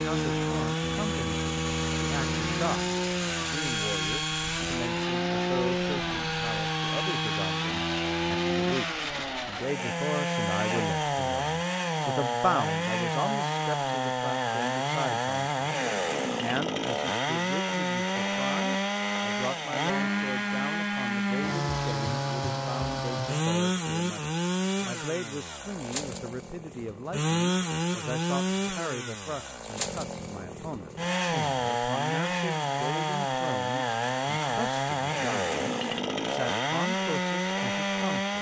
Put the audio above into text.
of the Trump company, Action Dots, Green Warrior, commencing a thorough search in the palace for other Dagongans after the breach, and Lady Thoris and I were left alone. With a bound I was on the steps of the platform beside Constable, and, as he stood with his usual pride, I brought my long sword down upon the golden chain that would have bound Lady Thoris to her knight. My blade was swinging with the rapidity of lightning as I sought to parry the thrusts and cuts of my opponent. And upon massive golden thrones, encrusted with diamonds, sat Don Croesus and his council.